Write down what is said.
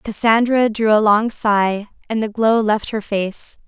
Cassandra drew a long sigh, and the glow left her face.